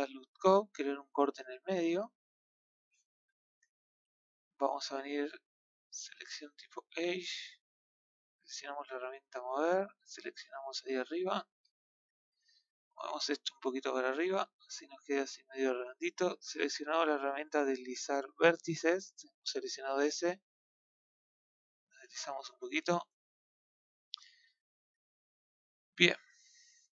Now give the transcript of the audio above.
loop code, crear un corte en el medio. Vamos a venir, selección tipo Edge, seleccionamos la herramienta mover, seleccionamos ahí arriba, movemos esto un poquito para arriba, así nos queda así medio redondito. Seleccionamos la herramienta deslizar vértices, hemos seleccionado ese, deslizamos un poquito. Bien,